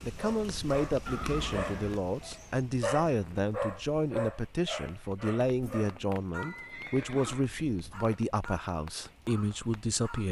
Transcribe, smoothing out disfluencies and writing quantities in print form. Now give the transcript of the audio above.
The Commons made application to the Lords and desired them to join in a petition for delaying the adjournment, which was refused by the upper house. Image would disappear.